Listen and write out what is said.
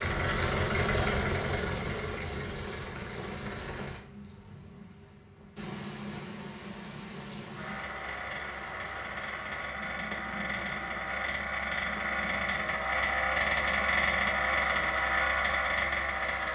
(no speech)